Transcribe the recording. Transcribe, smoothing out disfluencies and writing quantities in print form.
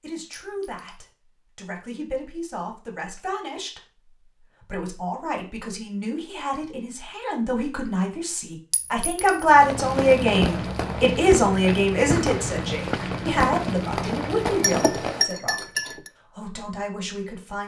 It is true that directly he bit a piece off, the rest vanished. But it was all right because he knew he had it in his hand, though he could neither see. I think I'm glad it's only a game. It is only a game, isn't it? Said Jake. He had the button. It would be real, said Robert. Oh, don't I wish we could find